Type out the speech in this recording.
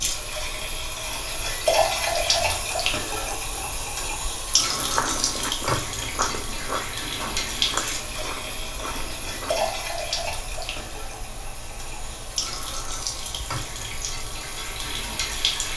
(no speech)